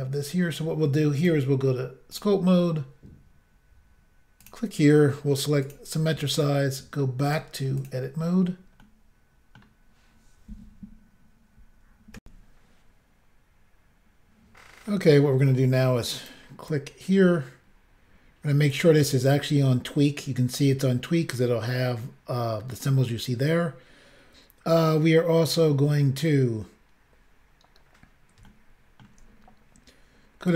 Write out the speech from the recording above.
have this here. So what we'll do here is we'll go to scope mode, click here, we'll select Symmetricize, go back to edit mode. Okay, what we're going to do now is click here. I'm going to make sure this is actually on tweak. You can see it's on tweak because it'll have the symbols you see there. We are also going to